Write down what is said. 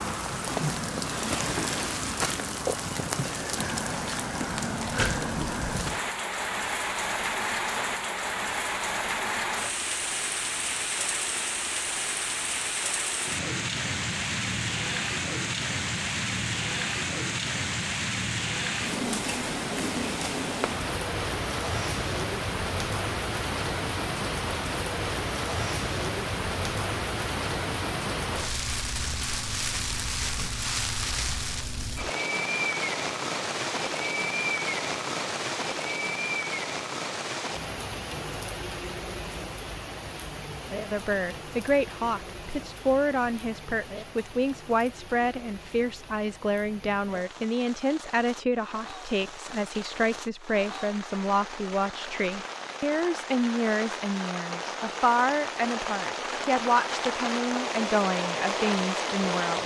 The bird, the great hawk, pitched forward on his perch, with wings widespread and fierce eyes glaring downward, in the intense attitude a hawk takes as he strikes his prey from some lofty watch tree. Years and years and years, afar and apart, he had watched the coming and going of things in the world.